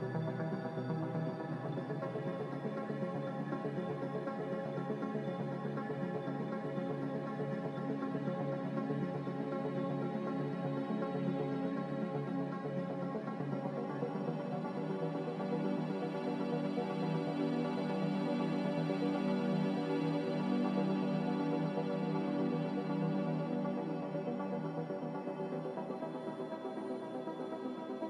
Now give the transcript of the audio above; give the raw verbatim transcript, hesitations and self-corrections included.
(no speech)